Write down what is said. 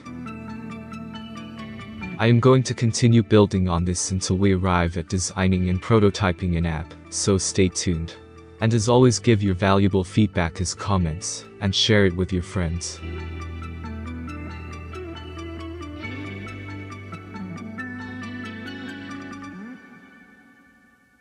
I am going to continue building on this until we arrive at designing and prototyping an app, so stay tuned. And as always, give your valuable feedback as comments, and share it with your friends.